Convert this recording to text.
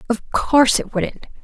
Of course it wouldn't.